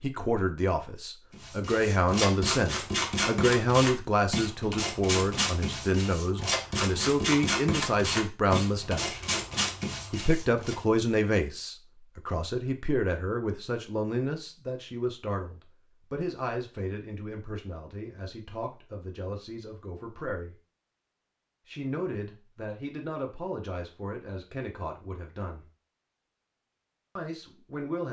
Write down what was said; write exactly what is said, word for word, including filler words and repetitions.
He quartered the office, a greyhound on the scent, a greyhound with glasses tilted forward on his thin nose and a silky, indecisive brown mustache. He picked up the cloisonné vase. Across it he peered at her with such loneliness that she was startled, but his eyes faded into impersonality as he talked of the jealousies of Gopher Prairie. She noted that he did not apologize for it as Kennicott would have done. Twice, when Will